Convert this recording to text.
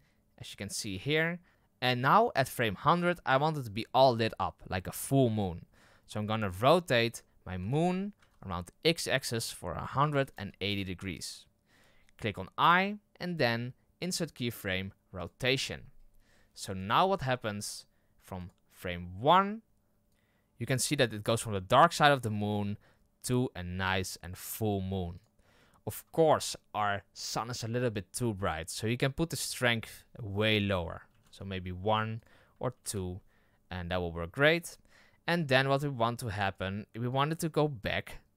as you can see here. And now at frame 100, I want it to be all lit up, like a full moon. So I'm gonna rotate my moon around the x-axis for 180 degrees. Click on I, and then insert keyframe rotation. So now what happens from frame 1, you can see that it goes from the dark side of the moon to a nice and full moon. Of course, our sun is a little bit too bright, so you can put the strength way lower. So maybe 1 or 2, and that will work great. And then what we want to happen, we want it to go back